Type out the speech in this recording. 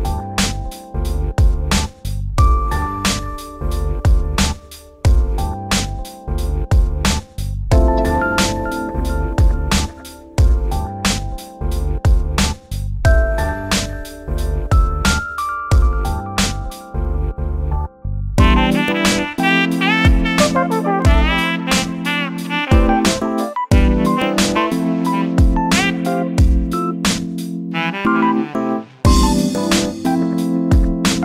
(no speech)